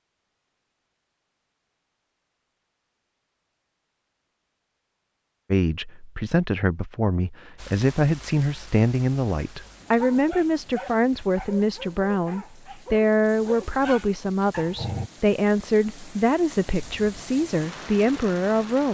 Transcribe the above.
Rage presented her before me as if I had seen her standing in the light. I remember Mr. Farnsworth and Mr. Brown. There were probably some others. They answered, "That is a picture of Caesar, the Emperor of Rome."